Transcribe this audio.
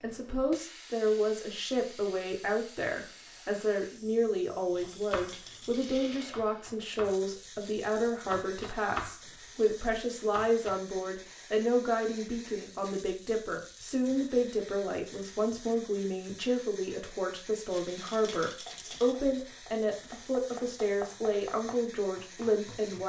And suppose there was a ship away out there, as there nearly always was, with the dangerous rocks and shoals of the outer harbour to pass, with precious lives on board, and no guiding beacon on the Big Dipper. Soon the Big Dipper light was once more gleaming cheerfully athwart the stormy harbour. Open, and at the foot of the stairs, lay Uncle George, limp and white.